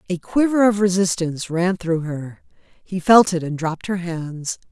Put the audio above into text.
A quiver of resistance ran through her. He felt it and dropped her hands.